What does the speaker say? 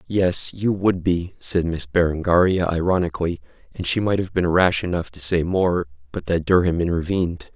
"Yes, you would be," said Miss Berengaria ironically, and she might have been rash enough to say more, but that Durham intervened.